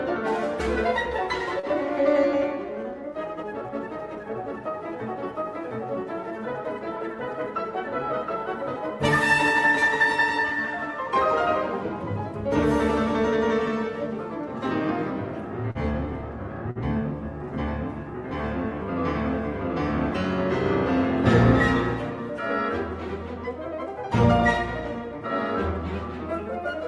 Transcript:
(no speech)